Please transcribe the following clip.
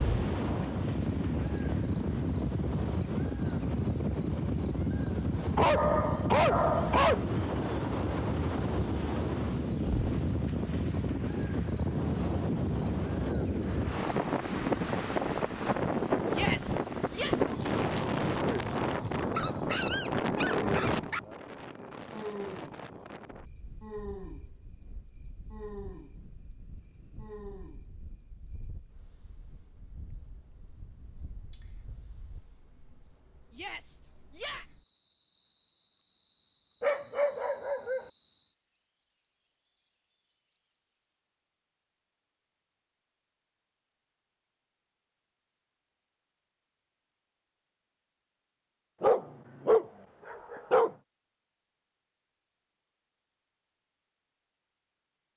Yes! Yes!